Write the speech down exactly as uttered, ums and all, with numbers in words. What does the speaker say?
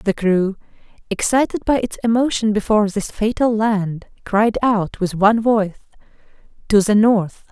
The crew, excited by its emotion before this fatal land, cried out with one voice, "To the north!"